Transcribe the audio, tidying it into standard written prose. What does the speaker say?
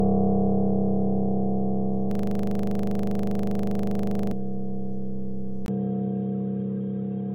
(no speech)